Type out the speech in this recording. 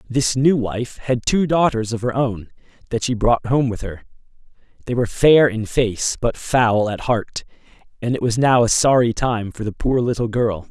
This new wife had 2 daughters of her own that she brought home with her. They were fair in face, but foul at heart, and it was now a sorry time for the poor little girl.